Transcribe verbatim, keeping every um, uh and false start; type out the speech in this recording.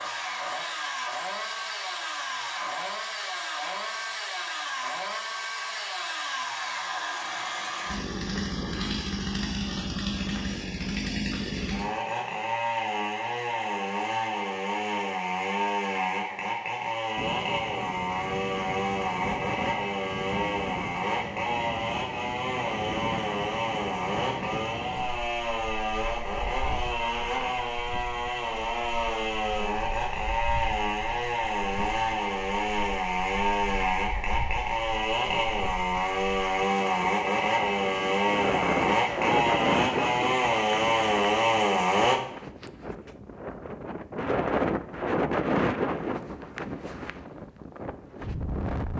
(no speech)